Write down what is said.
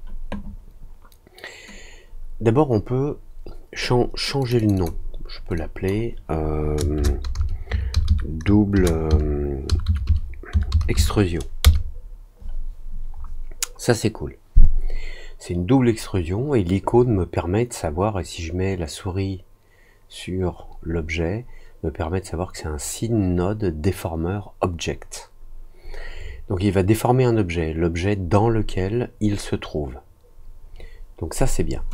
D'abord, on peut changer le nom. Je peux l'appeler double extrusion. Ça, c'est cool. C'est une double extrusion et l'icône me permet de savoir, et si je mets la souris sur l'objet, me permet de savoir que c'est un Scene Node Deformer Object. Donc il va déformer un objet, l'objet dans lequel il se trouve. Donc ça, c'est bien.